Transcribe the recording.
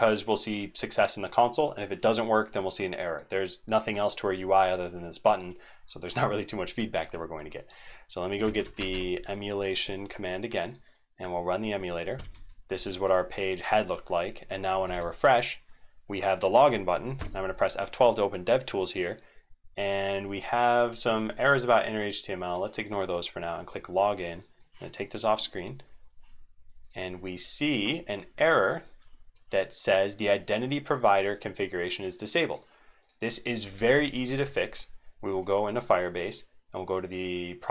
because we'll see success in the console, and if it doesn't work, then we'll see an error. There's nothing else to our UI other than this button, so there's not really too much feedback that we're going to get. So let me go get the emulation command again, and we'll run the emulator. This is what our page had looked like, and now when I refresh, we have the login button. I'm going to press F12 to open DevTools here, and we have some errors about inner HTML. Let's ignore those for now and click login. I'm going to take this off screen, and we see an error that says the identity provider configuration is disabled. This is very easy to fix. We will go into Firebase and we'll go to the